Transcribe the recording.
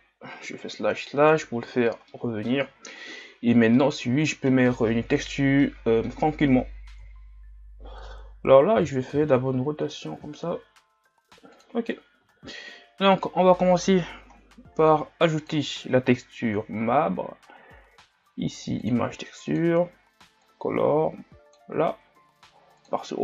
je fais // pour le faire revenir. Et maintenant, si oui, je peux mettre une texture tranquillement. Alors là, je vais faire d'abord une rotation comme ça. Ok. Donc, on va commencer par ajouter la texture marbre. Ici, image texture, color, là, par ce haut.